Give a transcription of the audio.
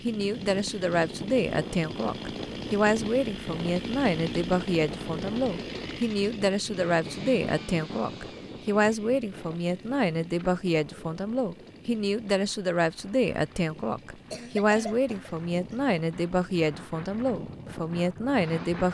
He knew that I should arrive today at 10 o'clock. He was waiting for me at 9 at the Barrière de Fontainebleau. He knew that I should arrive today at 10 o'clock. He was waiting for me at 9 at the Barrière de Fontainebleau. He knew that I should arrive today at 10 o'clock. He was waiting for me at 9 at the Barrière de Fontainebleau. For me at 9 at the